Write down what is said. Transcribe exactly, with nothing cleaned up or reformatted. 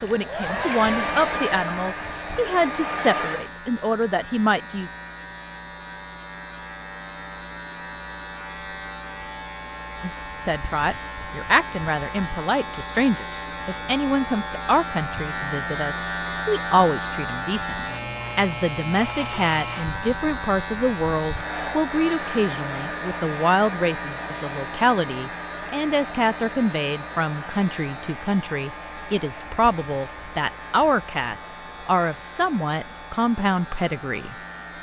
But when it came to winding up the animals, he had to separate in order that he might use said Trot. "You're acting rather impolite to strangers. If anyone comes to our country to visit us, we always treat him decently." As the domestic cat in different parts of the world will breed occasionally with the wild races of the locality, and as cats are conveyed from country to country, it is probable that our cats are of somewhat compound pedigree.